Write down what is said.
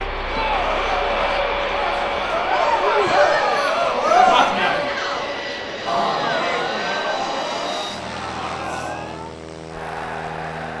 (no speech)